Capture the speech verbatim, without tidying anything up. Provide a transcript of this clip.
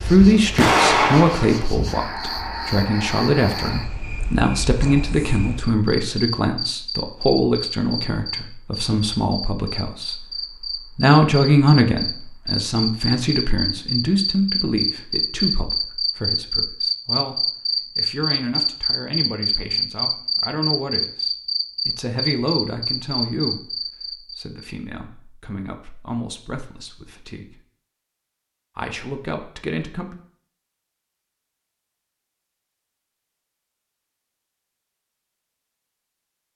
Through these streets, Noah Claypole walked, dragging Charlotte after him, now stepping into the kennel to embrace at a glance the whole external character of some small public house. Now jogging on again, as some fancied appearance induced him to believe it too public for his purpose. Well, if you ain't enough to tire anybody's patience out, I don't know what is. It's a heavy load, I can tell you, said the female, coming up almost breathless with fatigue. I shall look out to get into company.